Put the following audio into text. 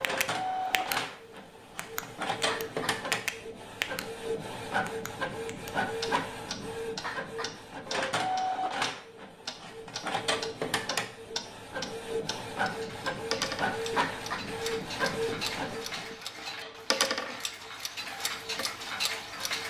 (no speech)